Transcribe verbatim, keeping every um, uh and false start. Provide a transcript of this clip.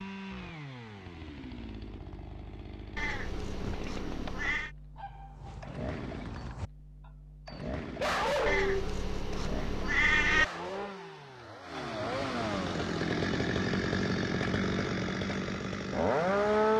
Oh.